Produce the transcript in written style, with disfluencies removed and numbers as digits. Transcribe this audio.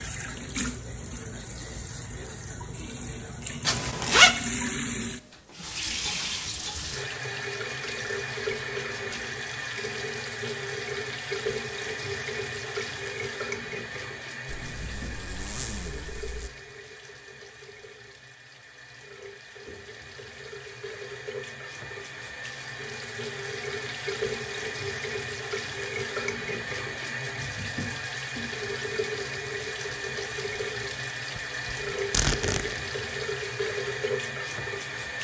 (no speech)